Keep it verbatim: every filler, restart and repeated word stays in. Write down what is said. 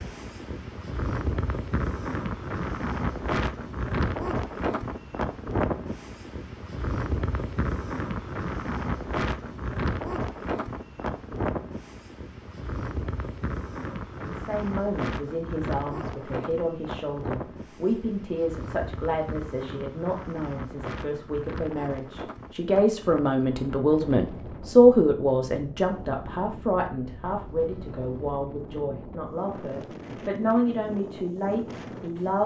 The same moment was in his arms with her head on his shoulder, weeping tears of such gladness as she had not known since the first week of her marriage. She gazed for a moment in bewilderment, saw who it was, and jumped up, half frightened, half ready to go wild with joy. Not love her, but knowing it only too late, who loved